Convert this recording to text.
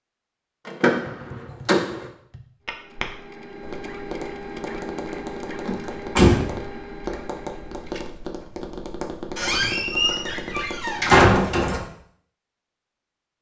(no speech)